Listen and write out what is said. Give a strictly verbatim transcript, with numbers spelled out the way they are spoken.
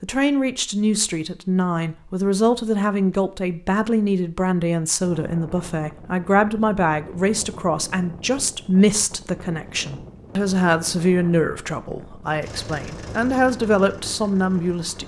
The train reached New Street at nine, with the result of it having gulped a badly needed brandy and soda in the buffet. I grabbed my bag, raced across, and just missed the connection. "Has had severe nerve trouble," I explained, "and has developed somnambulistic